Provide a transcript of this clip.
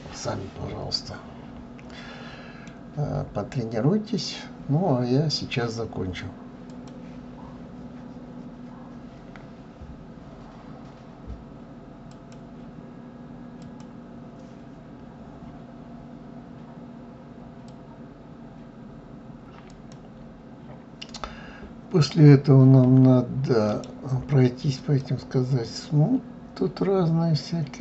Сами, пожалуйста, потренируйтесь. Ну, а я сейчас закончу. После этого нам надо пройтись по этим, сказать, ну, тут разные всякие.